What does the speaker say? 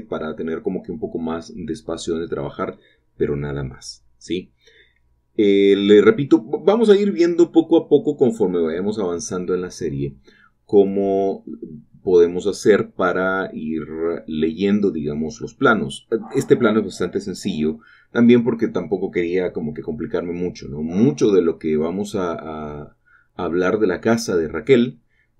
para tener como que un poco más de espacio donde trabajar, pero nada más, ¿sí? Le repito, vamos a ir viendo poco a poco conforme vayamos avanzando en la serie cómo podemos hacer para ir leyendo, digamos, los planos. Este plano es bastante sencillo, también porque tampoco quería como que complicarme mucho, ¿no? Mucho de lo que vamos a hablar de la casa de Raquel,